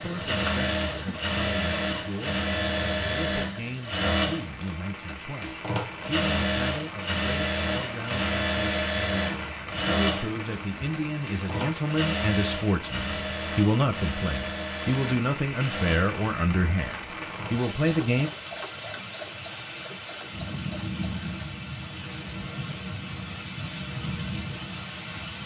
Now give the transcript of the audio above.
First, good. Wiffle Game 3 in 1920, giving the title of the greatest all-round athlete ever. He will prove that the Indian is a gentleman and a sportsman. He will not complain. He will do nothing unfair or underhand. He will play the game.